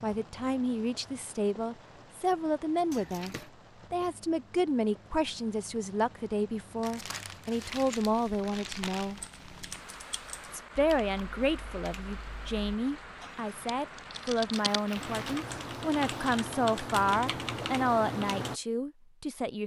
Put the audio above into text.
By the time he reached the stable, several of the men were there. They asked him a good many questions as to his luck the day before, and he told them all they wanted to know. "It's very ungrateful of you, Jamie," I said, full of my own importance, "when I've come so far, and all at night too, to set you